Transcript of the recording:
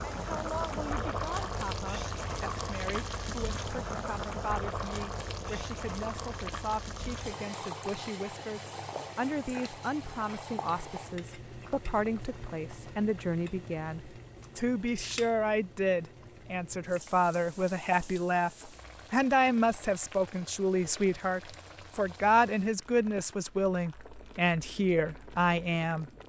How long will you be gone, papa?" asked Mary, who was perched upon her father's knee, where she could nestle her soft cheek against his bushy whiskers. Under these unpromising auspices the parting took place, and the journey began. "To be sure I did," answered her father, with a happy laugh. "And I must have spoken truly, sweetheart, for God in his goodness was willing, and here I am."